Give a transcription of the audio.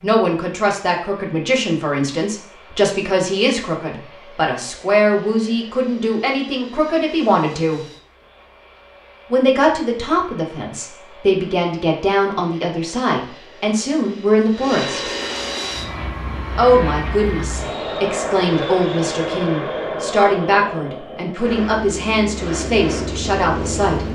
No one could trust that crooked magician, for instance, just because he is crooked. But a square woozy couldn't do anything crooked if he wanted to. When they got to the top of the fence, they began to get down on the other side, and soon were in the forest. "Oh my goodness," exclaimed old Mr. King, starting backward and putting up his hands to his face to shut out the sight.